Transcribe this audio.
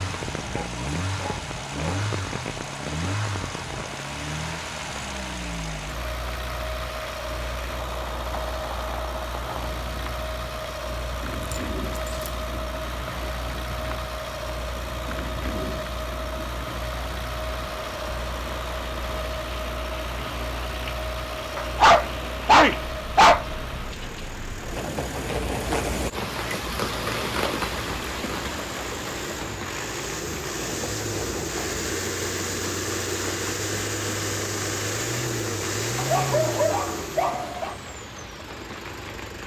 (no speech)